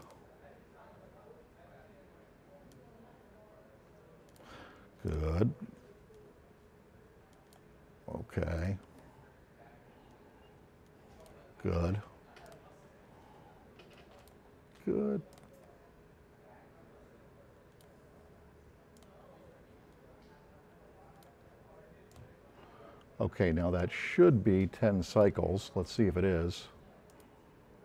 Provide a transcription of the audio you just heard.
Good. Okay. Good. Good. Okay, now that should be 10 cycles. Let's see if it is.